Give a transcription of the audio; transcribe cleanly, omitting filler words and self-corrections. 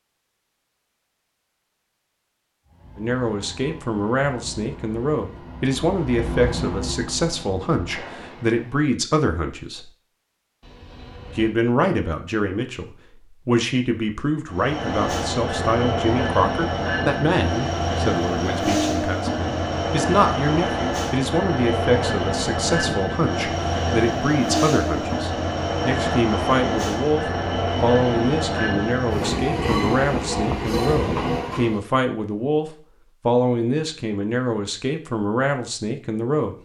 A narrow escape from a rattlesnake in the road. It is one of the effects of a successful hunch that it breeds other hunches. He had been right about Jerry Mitchell. Was she to be proved right about the self-styled Jimmy Crocker? "That man," said Lord Wisbeach in passing, "is not your nephew. It is one of the effects of a successful hunch that it breeds other hunches." Next came a fight with a wolf. Following this came a narrow escape from a rattlesnake in the road. Came a fight with a wolf. Following this came a narrow escape from a rattlesnake in the road.